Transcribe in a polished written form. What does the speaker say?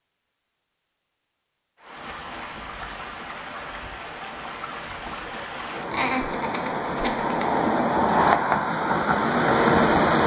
(no speech)